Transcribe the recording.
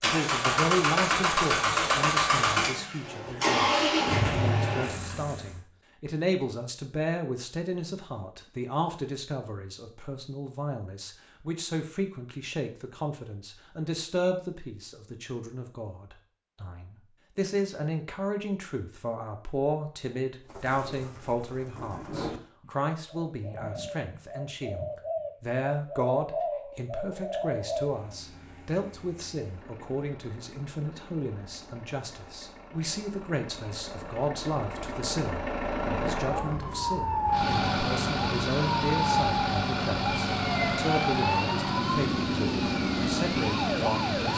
It is of the very last importance to understand this feature of grace when it is first starting. It enables us to bear with steadiness of heart the after discoveries of personal vileness which so frequently shake the confidence and disturb the peace of the children of God. 9. This is an encouraging truth for our poor, timid, doubting, faltering hearts. Christ will be our strength and shield. There God, in perfect grace to us, dealt with sin according to his infinite holiness and justice. We see the greatness of God's love to the sinner and his judgment of sin in the person of his own dear Son on the cross, until the Lord is to be faithful to him, separated from his